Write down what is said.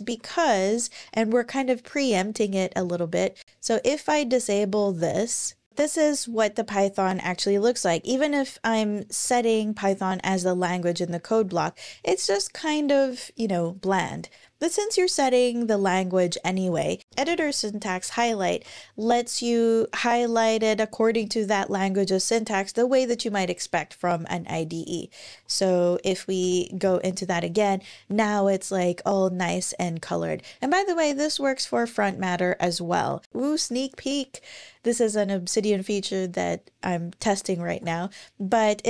because, and we're kind of preempting it a little bit. So if I disable this, this is what the Python actually looks like. Even if I'm setting Python as the language in the code block, it's just kind of, bland. But since you're setting the language anyway, editor syntax highlight lets you highlight it according to that language's syntax the way that you might expect from an IDE. So if we go into that again, now it's like all nice and colored. And by the way, this works for Front Matter as well. Ooh, sneak peek. This is an Obsidian feature that I'm testing right now, but